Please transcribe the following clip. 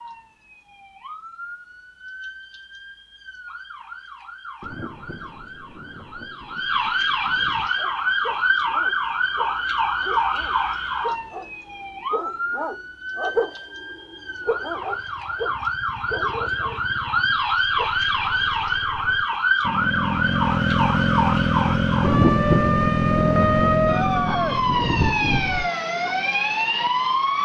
(no speech)